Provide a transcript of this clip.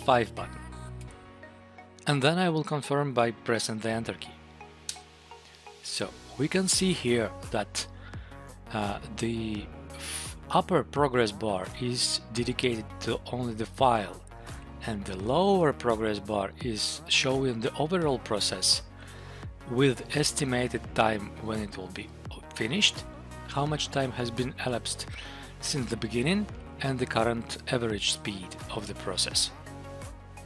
5 button. And then I will confirm by pressing the Enter key. So we can see here that the upper progress bar is dedicated to only the file, and the lower progress bar is showing the overall process with estimated time when it will be finished, how much time has been elapsed since the beginning, and the current average speed of the process.